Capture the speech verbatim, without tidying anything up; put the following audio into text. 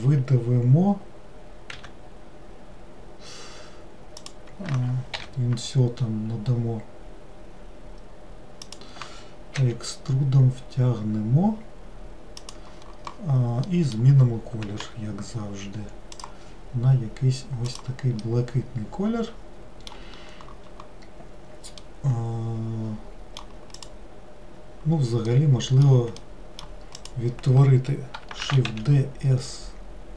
Видавимо інсертом, надамо та екструдом втягнемо а, і змінимо колір, як завжди, на якийсь ось такий блакитний колір. А, ну, взагалі, можливо, відтворити Shift-D, S